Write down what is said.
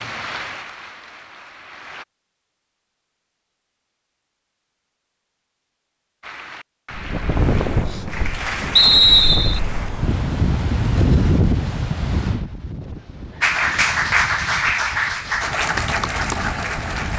(no speech)